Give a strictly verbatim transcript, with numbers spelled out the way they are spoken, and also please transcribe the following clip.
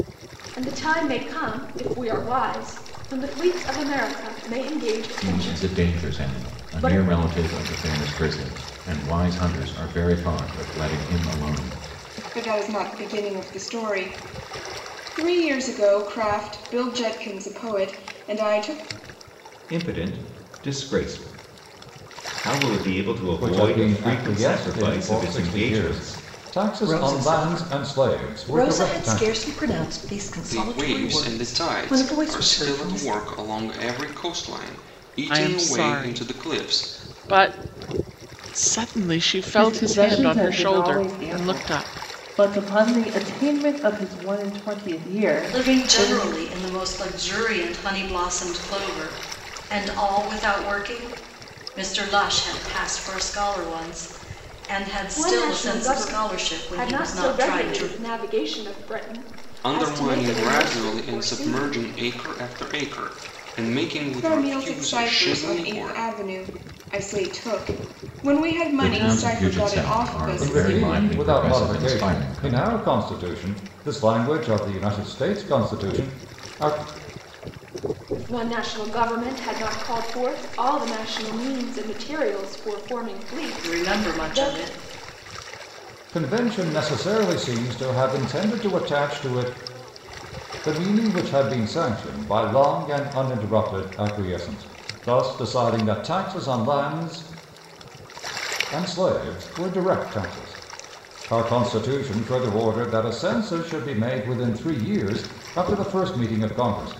And the time may come, if we are wise, when the fleets of America may engage attention. It's a dangerous animal, a but near relative of the famous grizzly, and wise hunters are very fond of letting him alone. But that is not the beginning of the story. Three years ago, Kraft, Bill Judkins, a poet, and I took... Impotent, disgraceful. How will it be able to avoid the frequent sacrifice of its engagements? Taxes on lands and slaves were Rosa had scarcely pronounced these consolatory words and the tides when a voice was heard from his work along every coastline, eating away sorry. into the cliffs. But suddenly she felt his, his hand on her shoulder and looked up. But upon the attainment of his one and twentieth year, living generally in the most luxuriant honey-blossomed clover, and all without working, Mister Lush had passed for a scholar once, and had still a sense of scholarship when he was not trying to navigation of Britain, undermining gradually and submerging acre after acre, and making with refuse a shivering war. Avenue. I say took. When we had money, Cipher got it off of us. Without modification, in our Constitution, this language of the United States Constitution, our... If one national government had not called forth all the national means and materials for forming fleets, you remember much of it. Convention necessarily seems to have intended to attach to it the meaning which had been sanctioned by long and uninterrupted acquiescence, thus deciding that taxes on lands and slaves were direct taxes. Our Constitution further ordered that a census should be made within three years after the first meeting of Congress,